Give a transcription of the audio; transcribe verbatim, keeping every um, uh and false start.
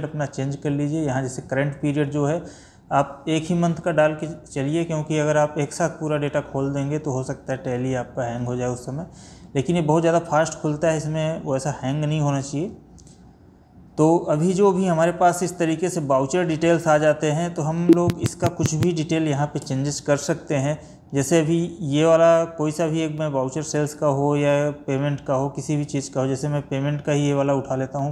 अपना चेंज कर लीजिए। यहाँ जैसे करंट पीरियड जो है आप एक ही मंथ का डाल के चलिए, क्योंकि अगर आप एक साथ पूरा डेटा खोल देंगे तो हो सकता है टैली आपका हैंग हो जाए उस समय। लेकिन ये बहुत ज़्यादा फास्ट खुलता है, इसमें वैसा हैंग नहीं होना चाहिए। तो अभी जो भी हमारे पास इस तरीके से वाउचर डिटेल्स आ जाते हैं, तो हम लोग इसका कुछ भी डिटेल यहाँ पे चेंजेस कर सकते हैं। जैसे अभी ये वाला कोई सा भी एक मैं वाउचर सेल्स का हो या पेमेंट का हो, किसी भी चीज़ का हो, जैसे मैं पेमेंट का ही ये वाला उठा लेता हूँ,